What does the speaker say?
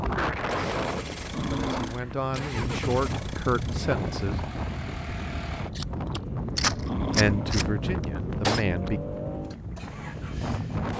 But as he went on in short, curt sentences, and to Virginia, the man